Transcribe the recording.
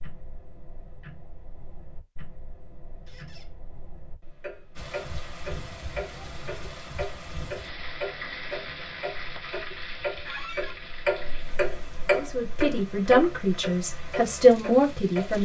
Those with pity for dumb creatures have still more pity for